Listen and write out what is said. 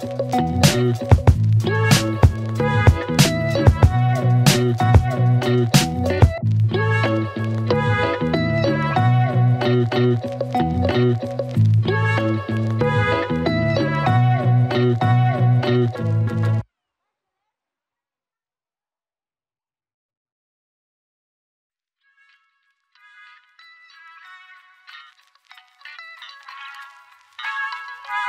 (no speech)